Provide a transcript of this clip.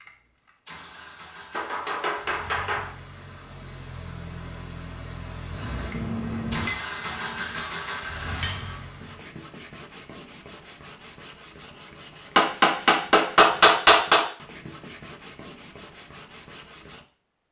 (no speech)